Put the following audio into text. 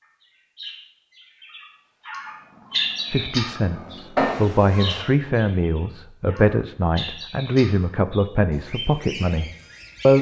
50 cents will buy him 3 fair meals, a bed at night, and leave him a couple of pennies for pocket money.